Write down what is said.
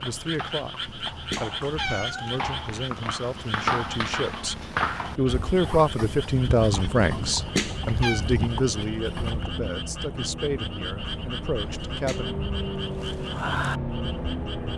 It was 3 o'clock. At a quarter past, a merchant presented himself to insure 2 ships. It was a clear profit of 15,000 francs, and he was digging busily at one of the beds, stuck his spade in the earth, and approached Captain.